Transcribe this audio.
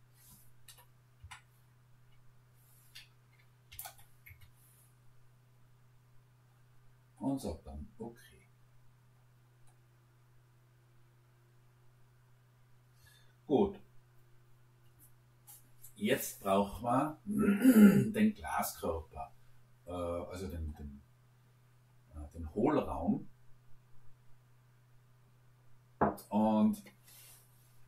Und sage dann OK. Gut. Jetzt brauchen wir den Glaskörper, also den Hohlraum. Und